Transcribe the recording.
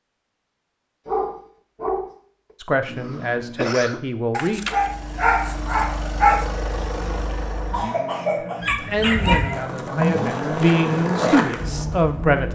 discretion as to when he will reach. And many other higher beings of brevity.